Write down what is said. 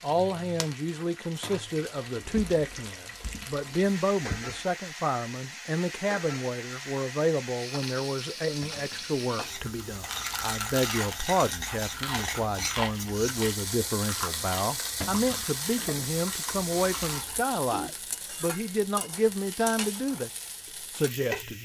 All hands usually consisted of the 2 deckhands, but Ben Bowman, the second fireman, and the cabin waiter were available when there was any extra work to be done. "I beg your pardon, Captain," replied Thornwood with a deferential bow. "I meant to beacon him to come away from the skylight, but he did not give me time to do that," suggested